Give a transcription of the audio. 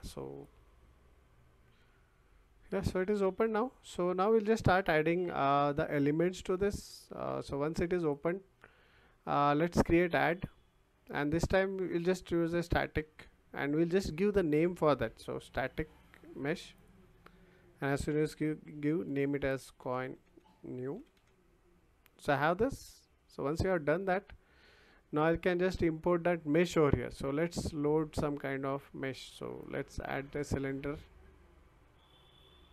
So yeah, so it is open now. So now we'll just start adding the elements to this. So once it is open, let's create add, and this time we'll just use a static, and we'll just give the name for that. So static mesh, and as soon as name it as coin new. So I have this. So once you have done that, now I can just import that mesh over here. So let's load some kind of mesh. So let's add a cylinder.